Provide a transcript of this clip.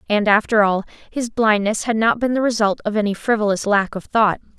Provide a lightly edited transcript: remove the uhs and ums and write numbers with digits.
And after all, his blindness had not been the result of any frivolous lack of thought.